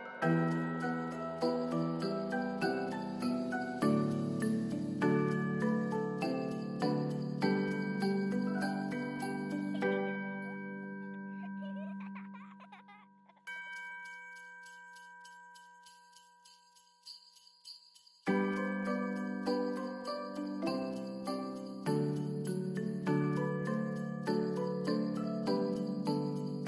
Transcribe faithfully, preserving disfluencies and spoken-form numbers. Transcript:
(no speech)